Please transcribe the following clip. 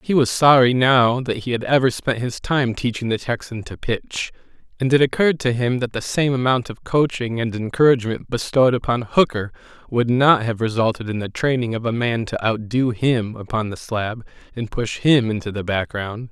He was sorry now that he had ever spent his time teaching the Texan to pitch, and it occurred to him that the same amount of coaching and encouragement bestowed upon Hooker would not have resulted in the training of a man to outdo him upon the slab and push him into the background.